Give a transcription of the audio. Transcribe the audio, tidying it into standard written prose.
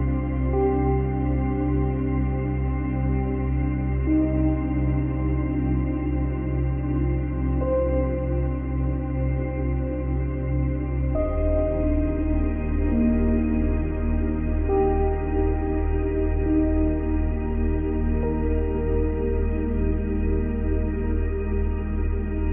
(no speech)